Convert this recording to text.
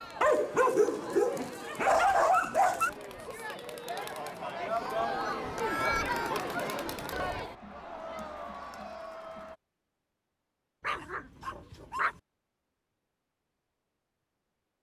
(no speech)